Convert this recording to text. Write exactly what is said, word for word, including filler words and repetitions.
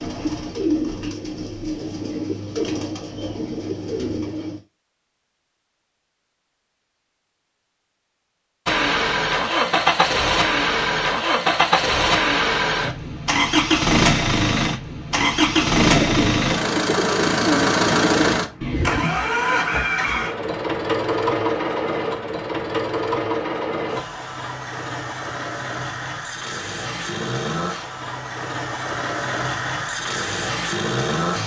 (no speech)